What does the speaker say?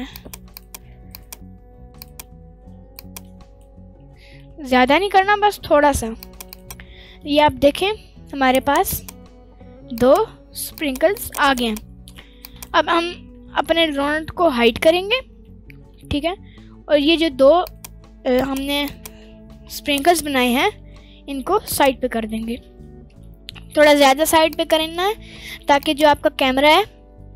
ज़्यादा नहीं करना, बस थोड़ा सा। ये आप देखें हमारे पास 2 स्प्रिंकल्स आ गए हैं। अब हम अपने डोनट को हाइड करेंगे, ठीक है। और ये जो 2 हमने स्प्रिंकल्स बनाए हैं इनको साइड पे कर देंगे। थोड़ा ज़्यादा साइड पे करना है ताकि जो आपका कैमरा है